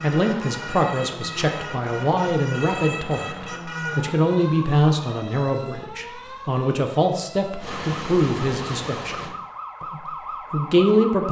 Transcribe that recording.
At length his progress was checked by a wide and rapid torrent, which could only be passed on a narrow bridge, on which a false step would prove his destruction.